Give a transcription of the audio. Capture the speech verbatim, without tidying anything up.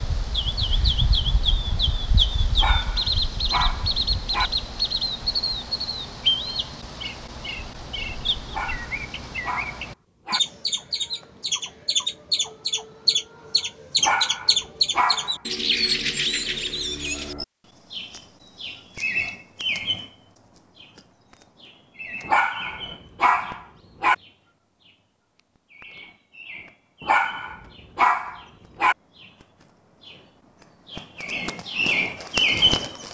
(no speech)